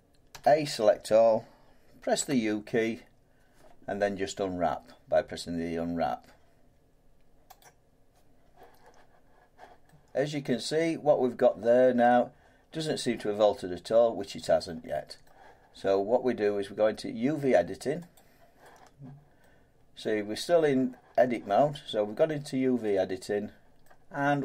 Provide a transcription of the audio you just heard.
select all, press the U key, and then just unwrap by pressing the unwrap. As you can see, what we've got there now doesn't seem to have altered at all, which it hasn't yet. So what we do is we go into UV editing. See, we're still in edit mode, so we've got into UV editing, and